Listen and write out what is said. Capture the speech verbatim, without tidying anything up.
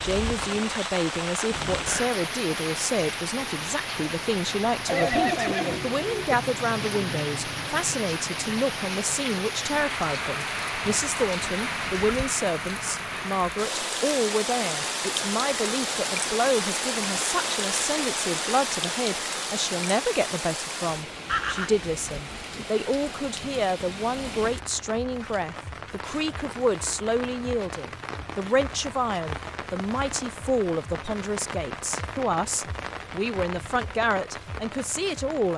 Jane resumed her bathing as if what Sarah did or said was not exactly the thing she liked to repeat. The women gathered round the windows, fascinated to look on the scene which terrified them. Missus Thornton, the women's servants, Margaret, all were there. It's my belief that the blow has given her such an ascendancy of blood to the head as she'll never get the better from. She did listen. They all could hear the one great straining breath, the creak of wood slowly yielding, the wrench of iron, the mighty fall of the ponderous gates. To us, we were in the front garret and could see it all